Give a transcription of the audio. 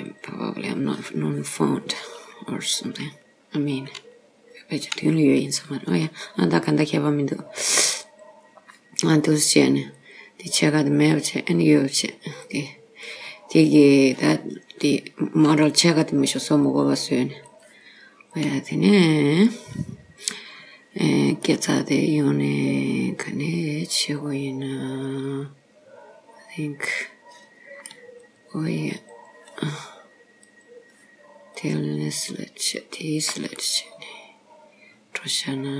Probably I'm not on font or something. I mean, vegetarian in summer. Oh yeah, and that can take care of me too. And to see the check out the match and you check. Okay, that the model check out the mission so more soon. Where the gets out the union connection. I think. Oh yeah. Tell us let's Troshana